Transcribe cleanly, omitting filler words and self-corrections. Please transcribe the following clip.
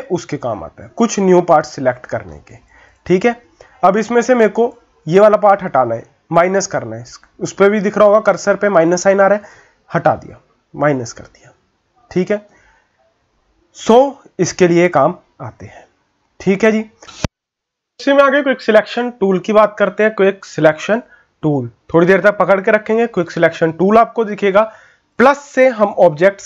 उसके काम आता है, कुछ न्यू पार्ट सिलेक्ट करने के। ठीक है, अब इसमें से मेरे को ये वाला पार्ट हटाना है, माइनस करना है। उस पर भी दिख रहा होगा कर्सर पे माइनस साइन आ रहा है, हटा दिया, माइनस कर दिया। ठीक है, सो इसके लिए काम आते हैं। ठीक है जी, इसी में आगे क्विक सिलेक्शन टूल की बात करते हैं। क्विक सिलेक्शन टूल थोड़ी देर तक पकड़ के रखेंगे। क्विक सिलेक्शन टूल आपको दिखेगा, प्लस से हम ऑब्जेक्ट